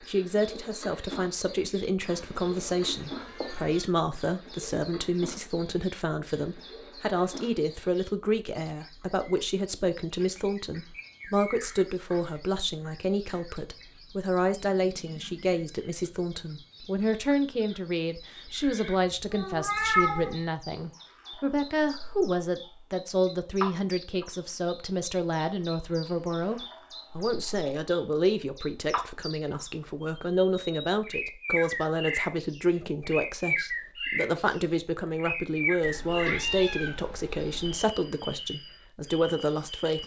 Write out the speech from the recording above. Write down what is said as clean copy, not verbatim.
She exerted herself to find subjects of interest for conversation, praised Martha, the servant whom Mrs. Thornton had found for them, had asked Edith for a little Greek air about which she had spoken to Miss Thornton. Margaret stood before her, blushing like any culprit, with her eyes dilating as she gazed at Mrs. Thornton. When her turn came to read, she was obliged to confess that she had written nothing. "Rebecca, who was it that sold the 300 cakes of soap to Mr. Ladd in North Riverboro?" "I won't say I don't believe your pretext for coming and asking for work. I know nothing about it, caused by Leonard's habit of drinking to excess. But the fact of his becoming rapidly worse while in a state of intoxication settled the question as to whether the last fatal